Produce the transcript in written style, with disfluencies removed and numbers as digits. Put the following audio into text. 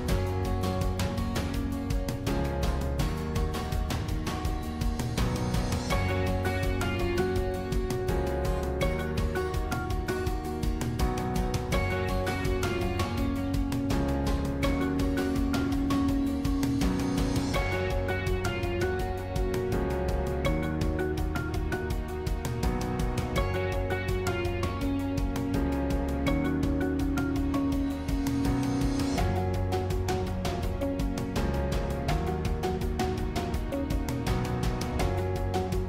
(no speech)